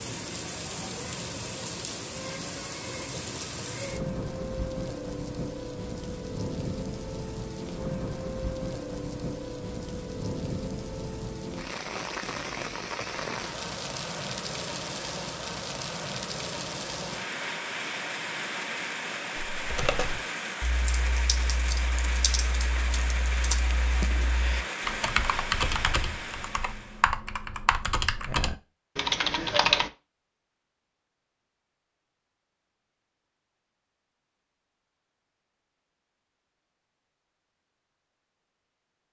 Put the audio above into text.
(no speech)